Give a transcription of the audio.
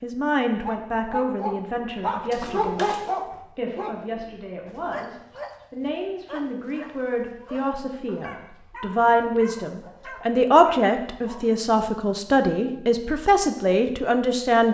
His mind went back over the adventure of yesterday. If of yesterday it was, the names from the Greek word theosophia, divine wisdom, and the object of theosophical study is professedly to understand